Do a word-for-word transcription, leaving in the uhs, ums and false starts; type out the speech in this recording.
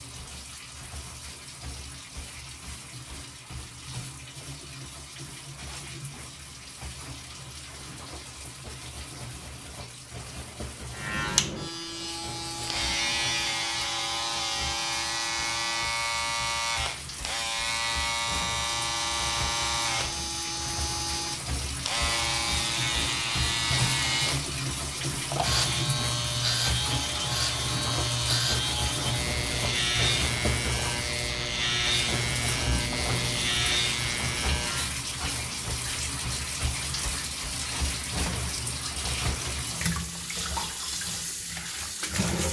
(no speech)